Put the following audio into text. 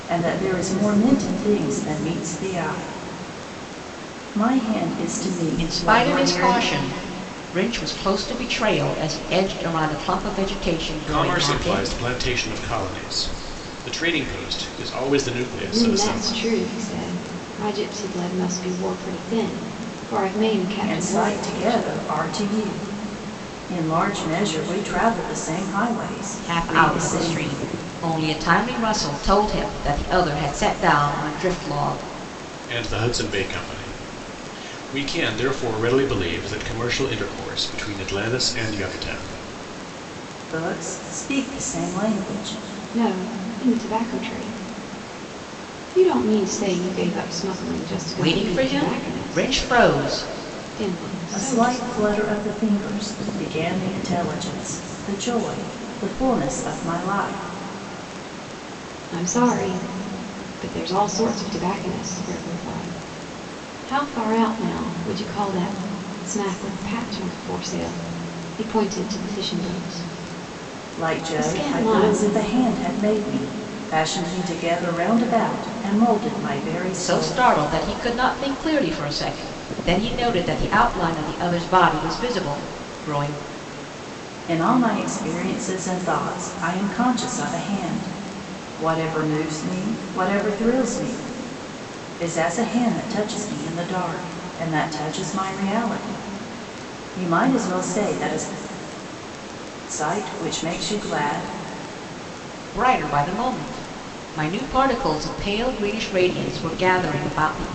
and that there is more mint in things than meets the eye. My hand is to me. In spite of his caution, Wrench was close to betrayal as he edged around a clump of vegetation. Commerce implies the plantation of colonies. The trading post is always the nucleus of assembly. That's true, he said. My gypsy blood must be wore pretty thin, for I've made him Captain And sight together are to you. In large measure, we travel the same highways. Halfway out of the stream, only a timely rustle told him that the other had sat down on a drift log. And the Hudson Bay Company. We can therefore readily believe that commercial intercourse between Atlantis and Yucatan. Books speak the same language. No, in the tobacco trade. You don't mean to say you gave up smuggling just to go waiting for him? Wrench froze. A slight flutter of the fingers began the intelligence, the joy, the fullness of my life. I'm sorry, but there's all sorts of tobacconists, Greg replied. How far out now would you call that smack with the patch on for sale? He pointed to the fishing boats. Like Joe, I feel as if a hand had made me, fashioned me together round about, and molded my very soul. So startled that he could not think clearly for a second. Then he noted that the outline of the other's body was visible, growing. In all my experiences and thoughts, I am conscious of a hand. Whatever moves me, whatever thrills me, is as a hand that touches me in the dark, and that touches my reality. You might as well say that is sight which makes you glad. Brighter by the moment. Minute particles of pale greenish radiance were gathering about the